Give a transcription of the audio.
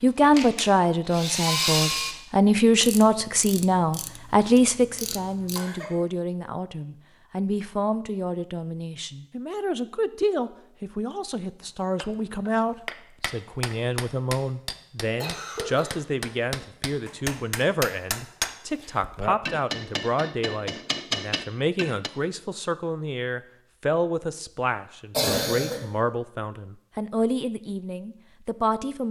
You can but try, returned Sandford, and if you should not succeed now, at least fix the time you mean to go during the autumn, and be firm to your determination. It matters a good deal if we also hit the stars when we come out, said Queen Anne with a moan. Then, just as they began to fear the tube would never end, Tik-Tok popped out into broad daylight, and after making a graceful circle in the air, fell with a splash into a great marble fountain. And early in the evening, the party from